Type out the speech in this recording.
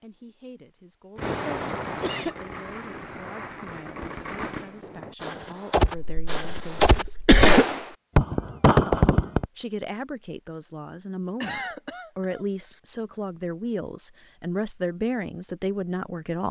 and he hated his golden curtains as they rode with a broad smile of self-satisfaction all over their yellow faces. She could abrogate those laws in a moment, or at least so clog their wheels and rust their bearings that they would not work at all.